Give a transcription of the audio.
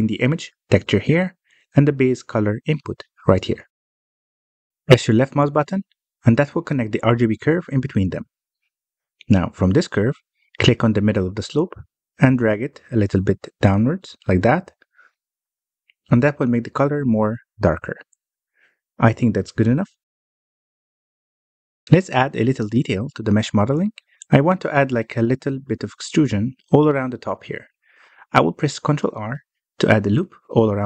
the image texture here and the base color input right here. Press your left mouse button and that will connect the RGB curve in between them. Now from this curve, click on the middle of the slope and drag it a little bit downwards like that. And that will make the color more darker. I think that's good enough. Let's add a little detail to the mesh modeling. I want to add like a little bit of extrusion all around the top here. I will press Ctrl R to add a loop all around